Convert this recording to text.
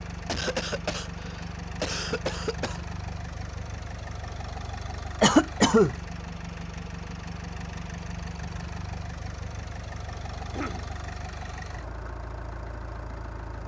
(no speech)